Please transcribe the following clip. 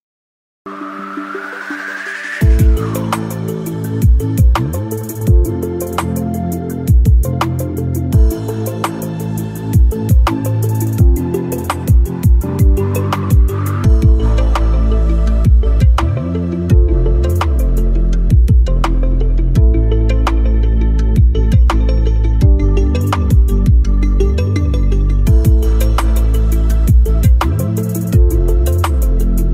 (no speech)